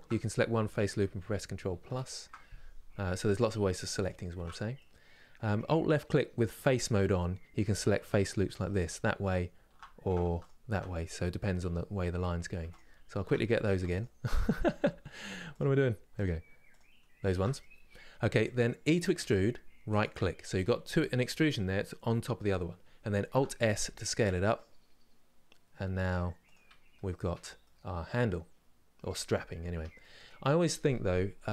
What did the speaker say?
You can select one face loop and press Ctrl+. So there's lots of ways of selecting is what I'm saying. Alt left click with face mode on, you can select face loops like this, that way or that way, so it depends on the way the line's going. So I'll quickly get those again. What am I doing? There we go. Those ones. Okay, then E to extrude, right click. So you've got an extrusion there, it's on top of the other one. And then Alt S to scale it up. And now we've got our handle, or strapping anyway. I always think though,